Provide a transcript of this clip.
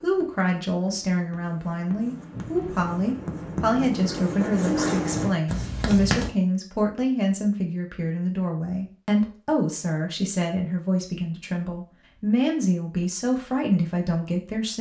Ooh, cried Joel, staring around blindly. Ooh, Polly. Polly had just opened her lips to explain when Mr. King's portly, handsome figure appeared in the doorway. And, "Oh, sir," she said, and her voice began to tremble, "Mamsie will be so frightened if I don't get there soon."